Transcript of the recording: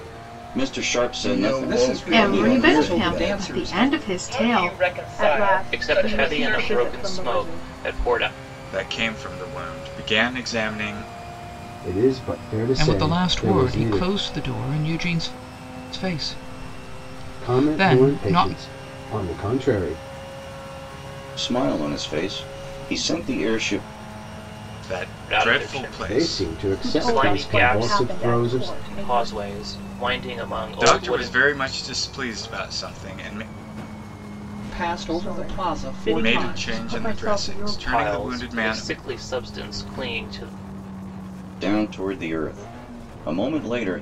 Mr. Sharp said nothing. Every bit of him, at the end of his tail. Except the heavy and unbroken smoke that poured out. That came from the wound. Began examining. It is but fair to say. And with the last word, he closed the door in Eugene's face. Comment then, not on the contrary. Smile on his face. He sent the airship. That dreadful place. They seem to accept these convulsive throes of causeways, winding among. The doctor was very much displeased about something and passed over the plaza 4 made times. A change in the dressings, turning the wounded man. Sickly substance clinging to down toward the earth. A moment later.